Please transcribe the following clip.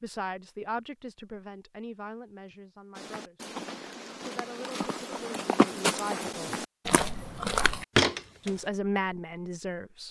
Besides, the object is to prevent any violent measures on my brothers, so that a little participation is logical, as a madman deserves.